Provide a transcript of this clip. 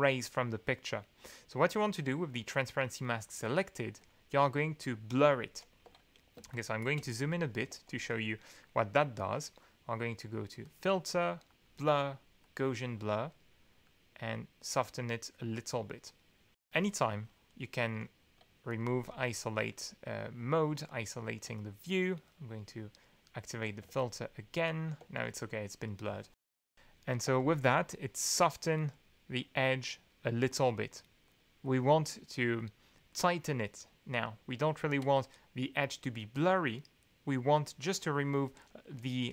rays from the picture. So what you want to do with the transparency mask selected, you are going to blur it. Okay, so I'm going to zoom in a bit to show you what that does. I'm going to go to Filter, Blur, Gaussian Blur, and soften it a little bit. Anytime you can remove isolate mode, isolating the view. I'm going to activate the filter again. Now it's okay, it's been blurred. And so with that, it softens the edge a little bit. We want to tighten it now. We don't really want the edge to be blurry. We want just to remove the